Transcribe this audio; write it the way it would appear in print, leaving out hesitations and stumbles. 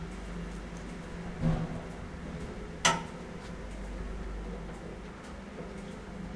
(no speech)